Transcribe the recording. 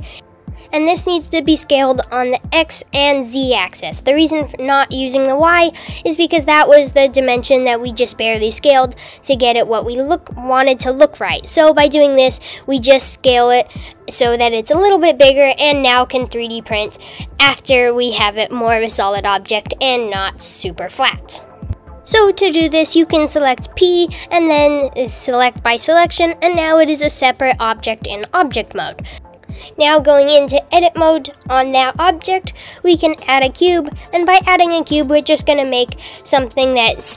And this needs to be scaled on the X and Z axis. The reason for not using the Y is because that was the dimension that we just barely scaled to get it what we wanted to look right. So by doing this, we just scale it so that it's a little bit bigger and now can 3D print after we have it more of a solid object and not super flat. So to do this, you can select P and then select by selection, and now it is a separate object in object mode. Now going into edit mode on that object, we can add a cube, and by adding a cube, we're just going to make something that